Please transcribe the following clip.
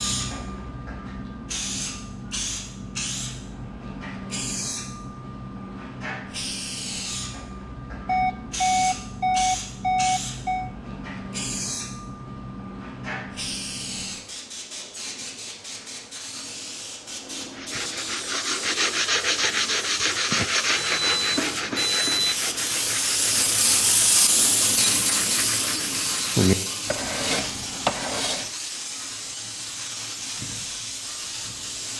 (no speech)